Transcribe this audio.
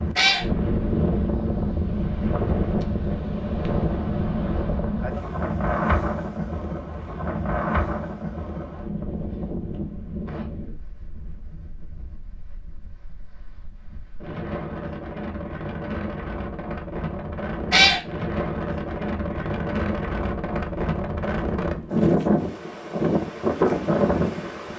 (no speech)